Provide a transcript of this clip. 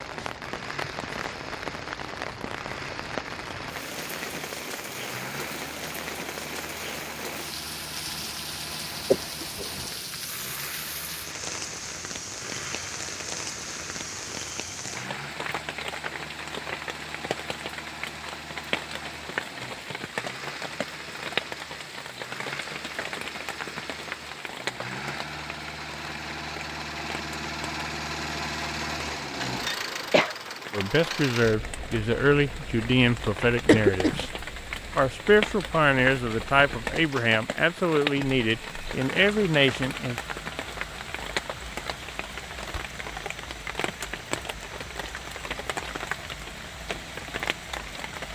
Best preserved is the early Judean prophetic narratives. Our spiritual pioneers of the type of Abraham absolutely needed in every nation and